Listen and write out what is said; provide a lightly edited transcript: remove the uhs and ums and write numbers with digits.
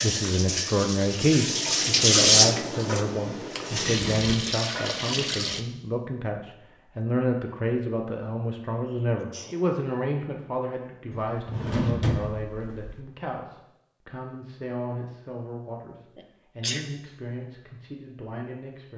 This is an extraordinary case, to say the last, said Herbal, examining himself by conversation, look, and touch, and learned that the craze about the elm was stronger than ever. It was an arrangement Father had devised to promote our labor in lifting the cows. Come and sail on its silver waters, and in experience conceited, blind, and inexperienced.